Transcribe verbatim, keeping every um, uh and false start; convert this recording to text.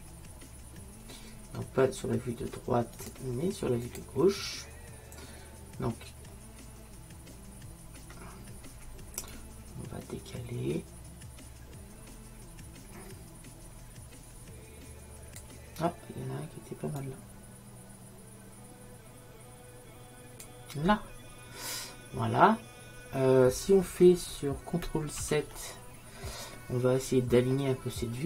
non pas sur la vue de droite mais sur la vue de gauche. Donc on va décaler. Ah, il y en a un qui était pas mal là. Là, voilà. Euh, si on fait sur contrôle sept, on va essayer d'aligner un peu cette vue.